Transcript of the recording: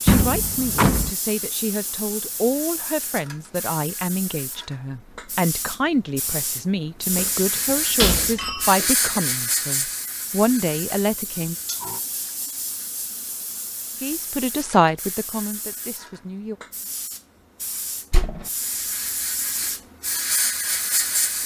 She writes me word to say that she has told all her friends that I am engaged to her, and kindly presses me to make good her assurances by becoming so. One day a letter came. Please put it aside with the comment that this was New York.